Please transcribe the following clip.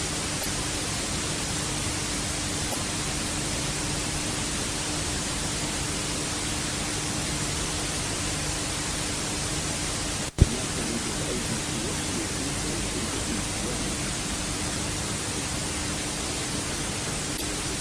(no speech)